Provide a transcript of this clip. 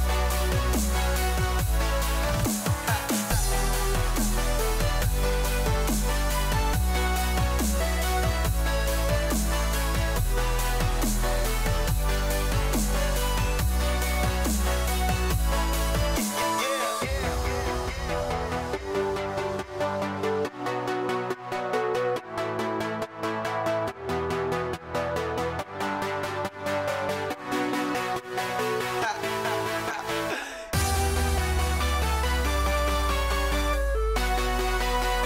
(no speech)